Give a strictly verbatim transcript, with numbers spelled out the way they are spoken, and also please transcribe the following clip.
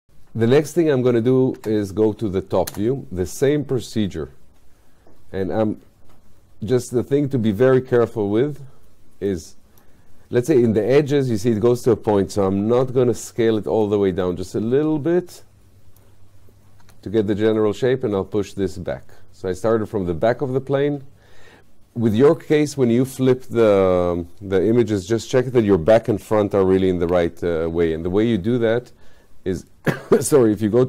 The next thing I'm going to do is go to the top view, the same procedure. And I'm just the thing to be very careful with is, let's say in the edges, you see it goes to a point, so I'm not going to scale it all the way down, just a little bit to get the general shape, and I'll push this back. So I started from the back of the plane. With your case, when you flip the, the images, just check that your back and front are really in the right uh, way. And the way you do that is, sorry, if you go